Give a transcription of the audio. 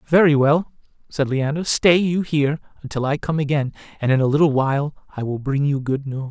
"Very well," said Leander. "Stay you here until I come again, and in a little while I will bring you good news."